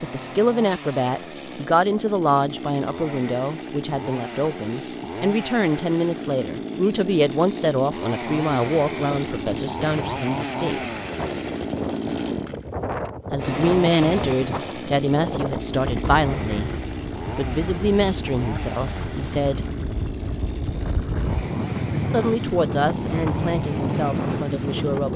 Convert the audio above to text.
With the skill of an acrobat, he got into the lodge by an upper window, which had been left open, and returned 10 minutes later. Rouletabille at once set off on a 3-mile walk round Professor Stangerson's estate. As the green man entered, Daddy Mathieu had started violently, but visibly mastering himself, he said suddenly towards us and planting himself in front of Monsieur Robert